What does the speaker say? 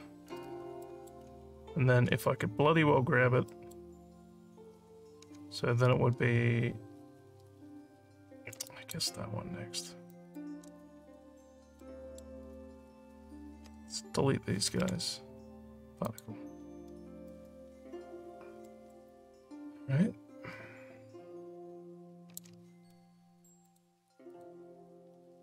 And then if I could bloody well grab it. So then it would be, I guess that one next. Let's delete these guys. Particle. Right.